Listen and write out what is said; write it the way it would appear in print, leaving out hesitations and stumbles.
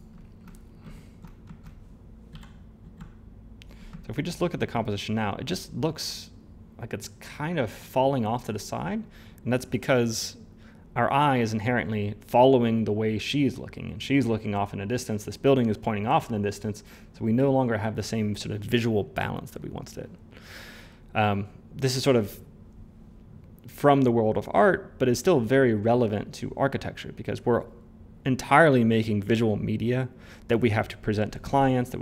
So if we just look at the composition now, it just looks like it's kind of falling off to the side. And that's because our eye is inherently following the way she's looking, and she's looking off in the distance. This building is pointing off in the distance, so we no longer have the same sort of visual balance that we once did. This is sort of from the world of art, but is still very relevant to architecture because we're entirely making visual media that we have to present to clients, that